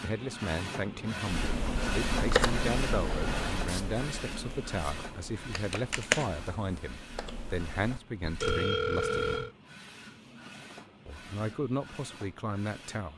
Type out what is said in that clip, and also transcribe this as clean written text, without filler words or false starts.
The headless man thanked him humbly, leaped hastily down the bell rope, and ran down the steps of the tower as if he had left a fire behind him. Then Hans began to ring lustily. I could not possibly climb that tower.